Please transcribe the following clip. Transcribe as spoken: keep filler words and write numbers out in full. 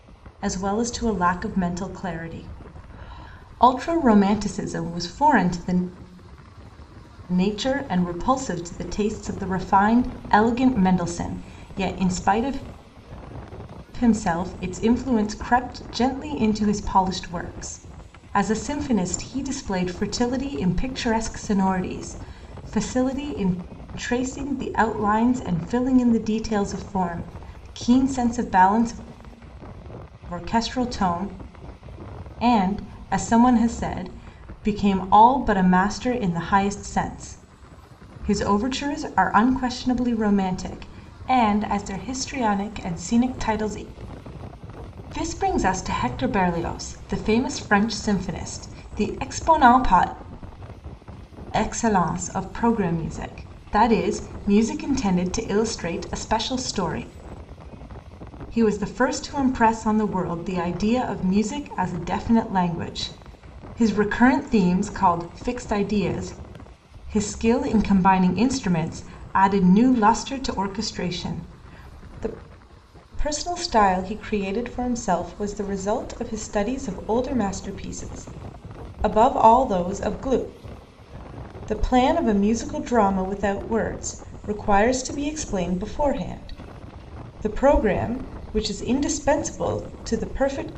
as well as to a lack of mental clarity. Ultra-romanticism was foreign to the nature and repulsive to the tastes of the refined, elegant Mendelssohn, yet in spite of himself, its influence crept gently into his polished works. As a symphonist, he displayed fertility in picturesque sonorities, facility in tracing the outlines and filling in the details of form, keen sense of balance of orchestral tone, and, as someone has said, became all but a master in the highest sense. His overtures are unquestionably romantic, and, as their histrionic and scenic titles. This brings us to Hector Berlioz, the famous French symphonist, the exponent par excellence of program music, that is, music intended to illustrate a special story. He was the first to impress on the world the idea of music as a definite language. His recurrent themes, called fixed ideas, his skill in combining instruments, added new luster to orchestration. The personal style he created for himself was the result of his studies of older masterpieces, above all those of Gluck. The plan of a musical drama without words requires to be explained beforehand. The program, which is indispensable to the perfect